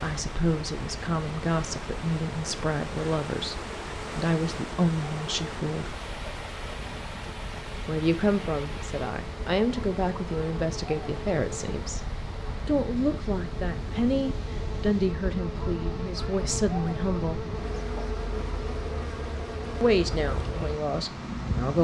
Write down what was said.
I suppose it was common gossip that Minnie and Spragg were lovers, and I was the only one she fooled. "Where do you come from?" said I. "I am to go back with you and investigate the affair, it seems." "Don't look like that, Penny," Dundee heard him plead, his voice suddenly humble. "Wait now, Moneylaws. I'll go